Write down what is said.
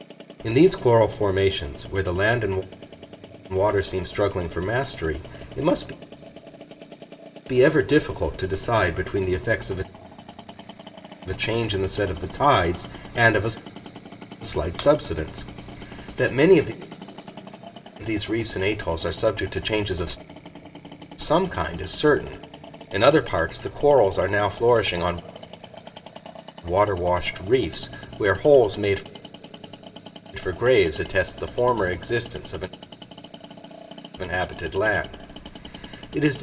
In these coral formations, where the land and water seem struggling for mastery, it must be ever difficult to decide between the effects of a change in the set of the tides and of a slight subsidence. That many of these reefs and atolls are subject to changes of some kind is certain. In other parts, the corals are now flourishing on water-washed reefs, where holes made for graves attest the former existence of an inhabited land. It is